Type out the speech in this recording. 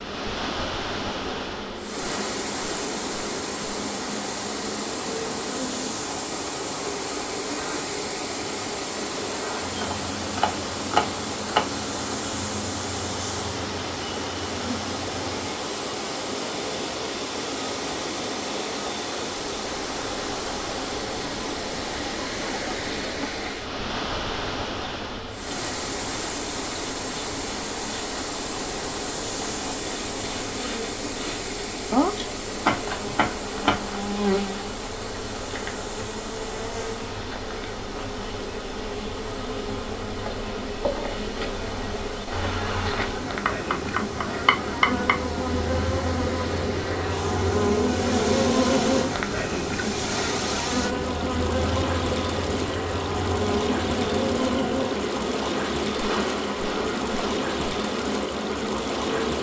(no speech)